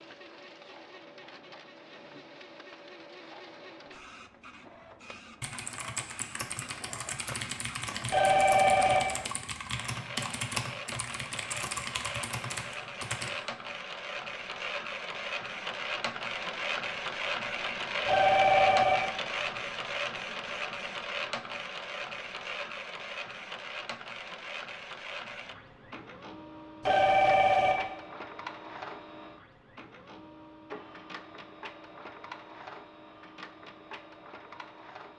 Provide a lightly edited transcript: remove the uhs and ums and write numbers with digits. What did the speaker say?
(no speech)